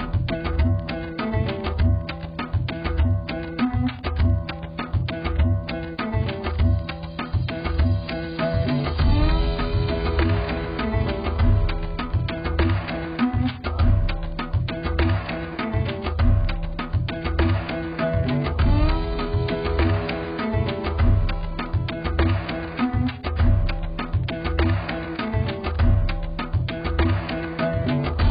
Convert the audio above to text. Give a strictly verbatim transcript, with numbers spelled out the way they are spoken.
(no speech)